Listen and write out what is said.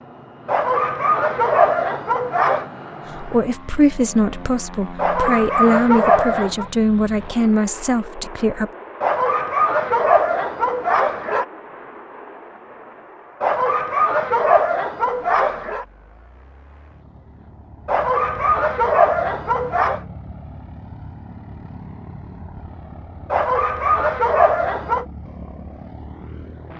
Or if proof is not possible, pray allow me the privilege of doing what I can myself to clear up.